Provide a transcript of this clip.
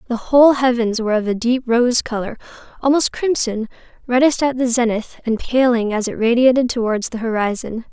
The whole heavens were of a deep rose color, almost crimson, reddest at the zenith and paling as it radiated towards the horizon.